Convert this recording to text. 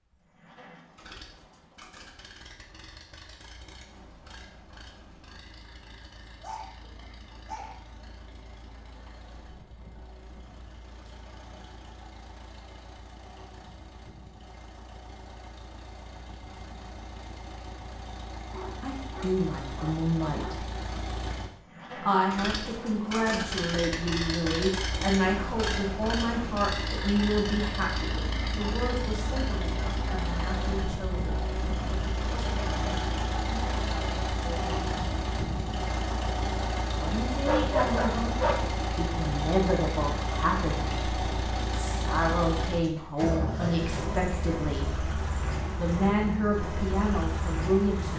I feel like all night. I have to congratulate you, Louis, and I hope with all my heart that you will be happy. The words were simple enough and happily chosen. One day, however, the inevitable happened. Sorrow came home unexpectedly. The man heard the piano from William's